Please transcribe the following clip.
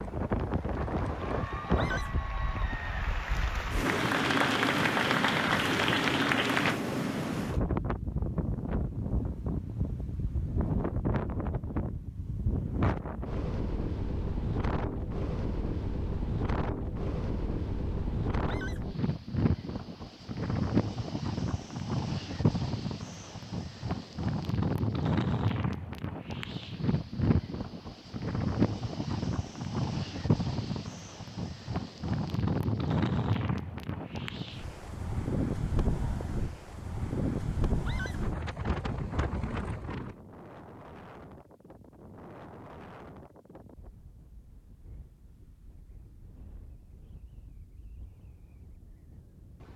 (no speech)